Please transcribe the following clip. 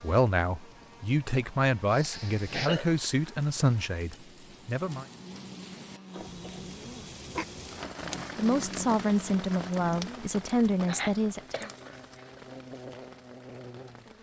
Well now, you take my advice and get a calico suit and a sunshade. Never mind. The most sovereign symptom of love is a tenderness that is